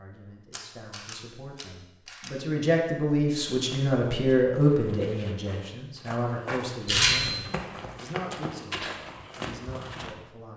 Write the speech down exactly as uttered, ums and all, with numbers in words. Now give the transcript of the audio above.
argument is found to support them. But to reject the beliefs which do not appear open to any objections, however closely they sound, is not reasoning, it is not what philosophy